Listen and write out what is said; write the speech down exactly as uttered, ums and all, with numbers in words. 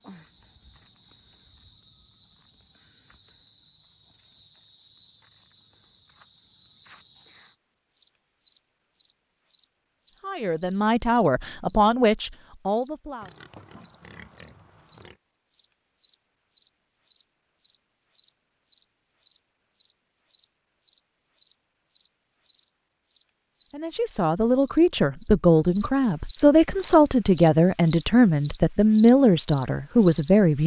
Higher than my tower, upon which all the flowers... And then she saw the little creature, the golden crab. So they consulted together and determined that the miller's daughter, who was very beautiful,